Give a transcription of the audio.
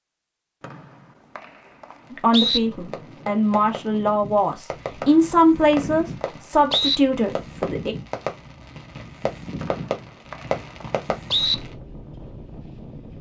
On the people, and martial law was, in some places, substituted for the